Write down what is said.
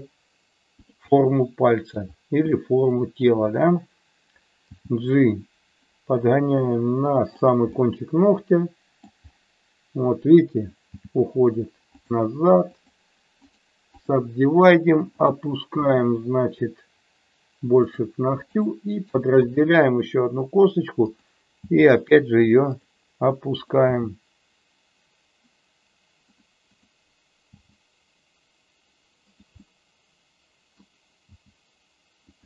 форму пальца или форму тела, да? G. Подгоняем на самый кончик ногтя. Вот видите, уходит назад. Сабдивайдим, опускаем, значит, больше к ногтю и подразделяем еще одну косточку и опять же ее опускаем.